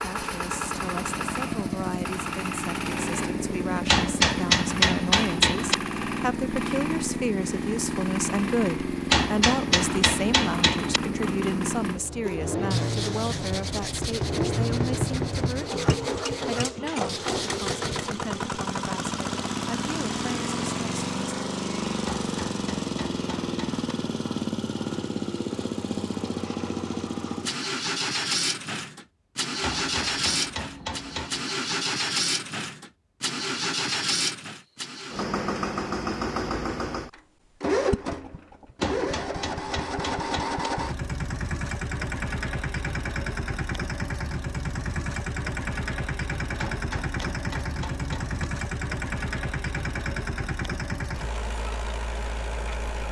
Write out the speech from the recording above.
Activists tell us that several varieties of insect existence we rationally set down as mere annoyances have their peculiar spheres of usefulness and good, and doubtless these same loungers contribute in some mysterious manner to the welfare of that state which they only seem to burden. I don't know, the Constance intent upon the basket. I feel a friend's distress.